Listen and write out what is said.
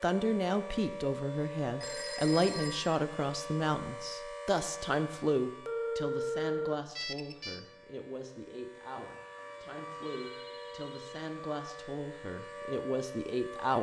Thunder now peeped over her head, and lightning shot across the mountains. Thus time flew, till the sand glass told her it was the 8th hour. Time flew, till the sand glass told her it was the 8th hour.